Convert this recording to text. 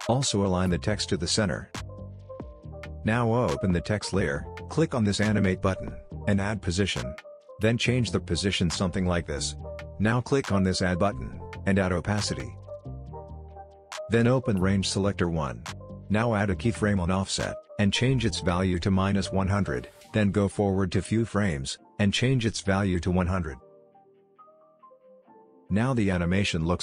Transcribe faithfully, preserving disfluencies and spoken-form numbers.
Also align the text to the center. Now open the text layer, click on this animate button, and add position. Then change the position something like this. Now click on this add button, and add opacity. Then open range selector one. Now add a keyframe on offset, and change its value to minus one hundred, then go forward to few frames, and change its value to one hundred. Now the animation looks